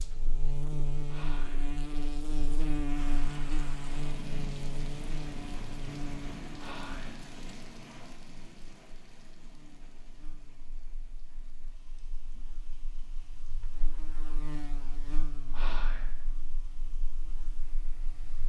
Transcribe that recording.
(no speech)